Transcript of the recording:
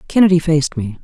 Kennedy faced me.